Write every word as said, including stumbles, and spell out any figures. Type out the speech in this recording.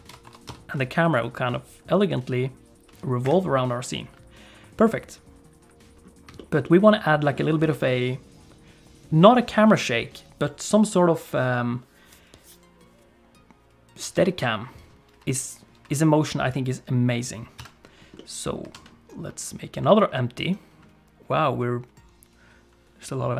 and the camera will kind of elegantly revolve around our scene. Perfect. But we want to add like a little bit of a, not a camera shake, but some sort of um, Steadicam is, is a motion I think is amazing. So let's make another empty. Wow, we're, there's a lot of